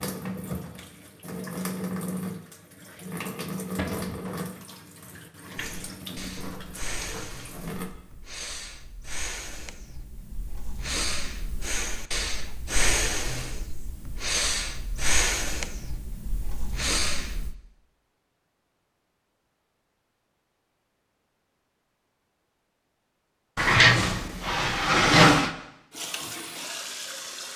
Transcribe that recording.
(no speech)